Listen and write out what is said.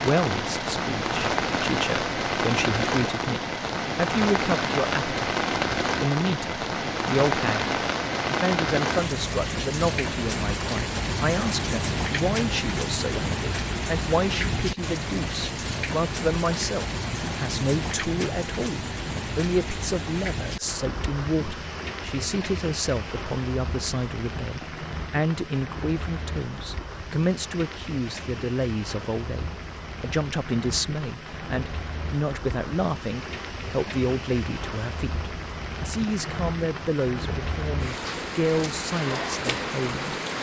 "Well, Miss Scrooge," she chirped, when she had greeted me, "have you recovered your appetite? In the meantime," the old hag confounded and thunderstruck at the novelty of my cry, I asked her why she was so hungry, and why she pitied a goose rather than myself, who has no tool at all, only a piece of leather soaked in water. She seated herself upon the other side of the bed, and, in quavering tones, commenced to accuse the delays of old age. I jumped up in dismay, and, not without laughing, helped the old lady to her feet. Seas calm their billows before me, gales silence their foam.